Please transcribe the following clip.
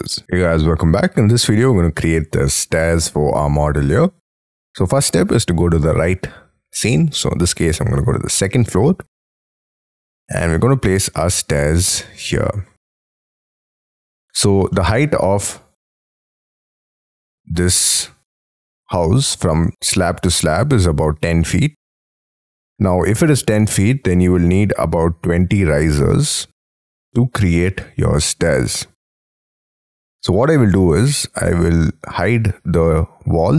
Hey guys, welcome back. In this video, we're going to create the stairs for our model here. So first step is to go to the right scene. So in this case, I'm going to go to the second floor and we're going to place our stairs here. So the height of this house from slab to slab is about 10 feet. Now, if it is 10 feet, then you will need about 20 risers to create your stairs. So what I will do is I will hide the walls